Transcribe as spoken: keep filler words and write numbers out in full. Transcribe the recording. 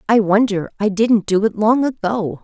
I wonder I didn't do it long ago.